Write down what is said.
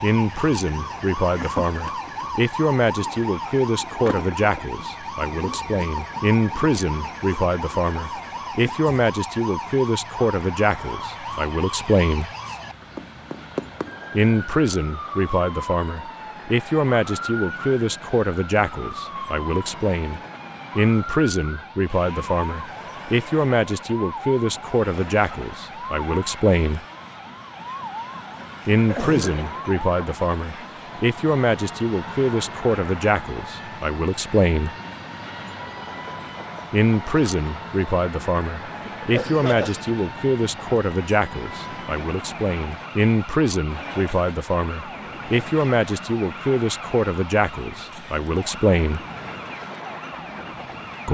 "In prison," replied the farmer. "If your majesty will clear this court of the jackals, I will explain." "In prison," replied the farmer. "If your majesty will clear this court of the jackals, I will explain." "In prison," replied the farmer. "If your majesty will clear this court of the jackals, I will explain." "In prison," replied the farmer. "If your majesty will clear this court of the jackals, I will explain." "In prison," replied the farmer. "If your majesty will clear this court of the jackals, I will explain." "In prison," replied the farmer. "If your majesty will clear this court of the jackals, I will explain." "In prison," replied the farmer. "If your majesty will clear this court of the jackals, I will explain."